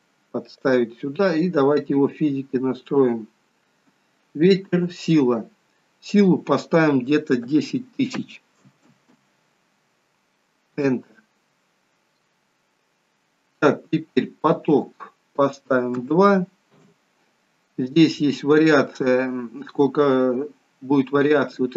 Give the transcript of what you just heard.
подставить сюда. И давайте его физики настроим. Ветер, сила. Силу поставим где-то 10 тысяч. Enter. Так, теперь поток поставим 2. Здесь есть вариация, сколько будет вариаций.